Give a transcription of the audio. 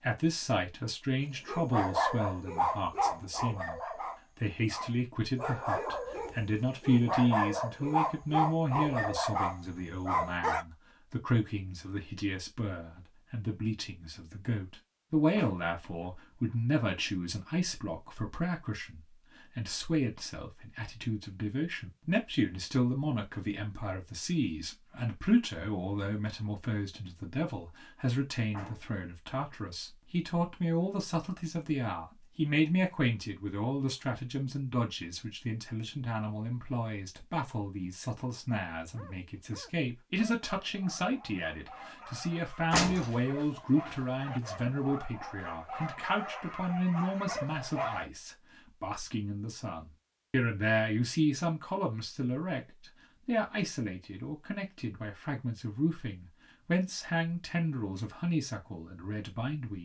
At this sight a strange trouble swelled in the hearts of the seamen. They hastily quitted the hut, and did not feel at ease until they could no more hear the sobbings of the old man, the croakings of the hideous bird, and the bleatings of the goat. The whale, therefore, would never choose an ice-block for prayer cushion, and sway itself in attitudes of devotion. Neptune is still the monarch of the empire of the seas, and Pluto, although metamorphosed into the devil, has retained the throne of Tartarus. He taught me all the subtleties of the art. He made me acquainted with all the stratagems and dodges which the intelligent animal employs to baffle these subtle snares and make its escape. It is a touching sight, he added, to see a family of whales grouped around its venerable patriarch, and couched upon an enormous mass of ice, basking in the sun. Here and there you see some columns still erect. They are isolated or connected by fragments of roofing, whence hang tendrils of honeysuckle and red bindweed.